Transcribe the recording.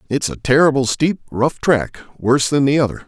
It's a terrible steep, rough track, worse than the other.